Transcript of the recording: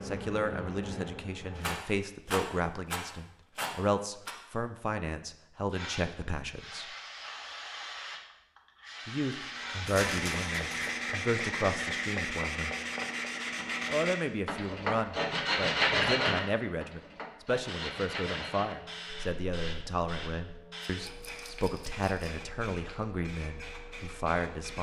Secular and religious education had faced the throat-grappling instinct, or else firm finance held in check the passions. The youth on guard duty one night conversed across the stream with one another. "Oh, there may be a few of them run, but there's good kind in every regiment, especially when they first go down the fire," said the other in a tolerant way. Others spoke of tattered and eternally hungry men who fired despondent.